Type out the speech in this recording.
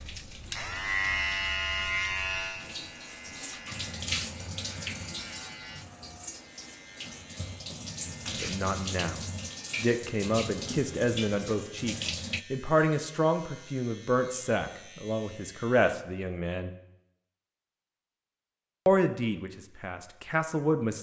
But not now. Dick came up and kissed Esmond on both cheeks, imparting a strong perfume of burnt sack, along with his caress to the young man. The horrid deed which has passed, Castlewood must